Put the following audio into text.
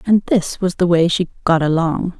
and this was the way she got along.